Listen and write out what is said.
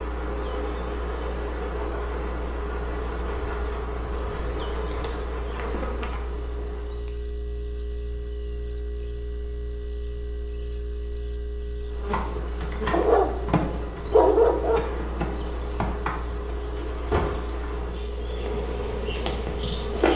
(no speech)